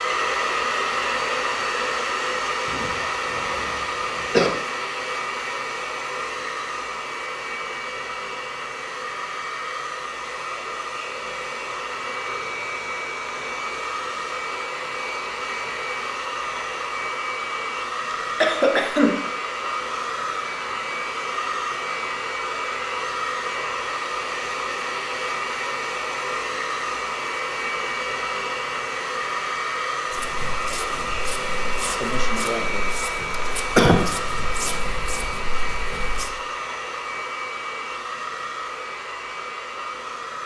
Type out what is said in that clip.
(no speech)